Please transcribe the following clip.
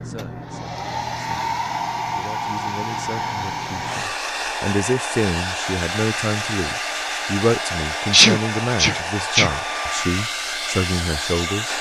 So you're not using any circumlocution. And as if fearing she had no time to lose, he wrote to me concerning the marriage of this child. She, shrugging her shoulders,